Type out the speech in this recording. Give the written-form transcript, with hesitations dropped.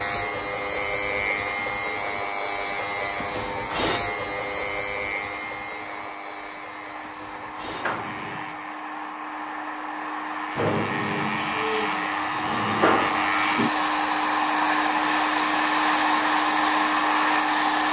(no speech)